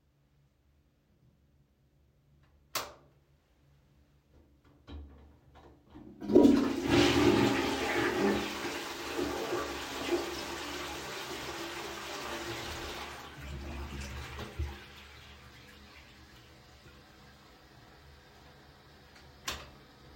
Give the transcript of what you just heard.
(no speech)